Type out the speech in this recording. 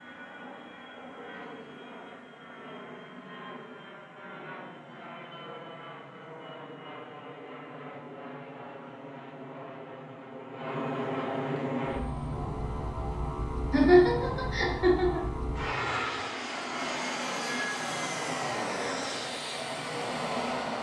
(no speech)